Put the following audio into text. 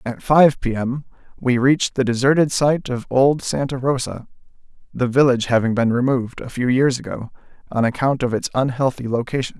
At 5 p.m., we reached the deserted site of Old Santa Rosa, the village having been removed a few years ago on account of its unhealthy location.